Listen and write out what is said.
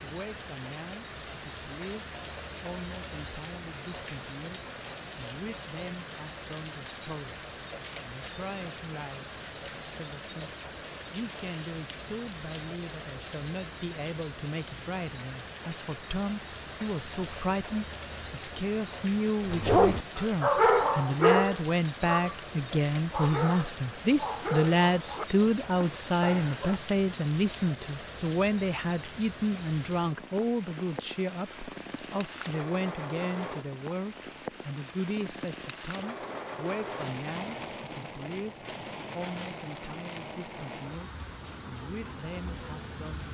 wakes a man whose life almost entirely discontinued, and which then has done the story, and tries to lie, tells him, "You can do it so badly that I shall not be able to make it right again." As for Tom, he was so frightened he scarce knew which way to turn, and the lad went back again to his master. This the lad stood outside in the passage and listened to. So when they had eaten and drunk all the good cheer up, off they went again to their work, and the goody said to Tom, "Wakes a man that is believed almost entirely discontinued, and which then hath done